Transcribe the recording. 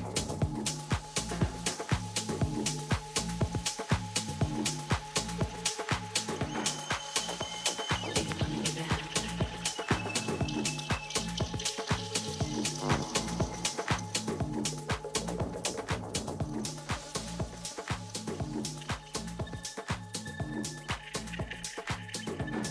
(no speech)